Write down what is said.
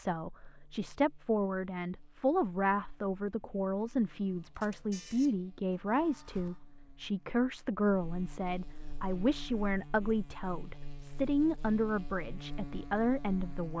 So she stepped forward and, full of wrath over the quarrels and feuds Parsley's beauty gave rise to, she cursed the girl and said, "I wish she were an ugly toad, sitting under a bridge at the other end of the world."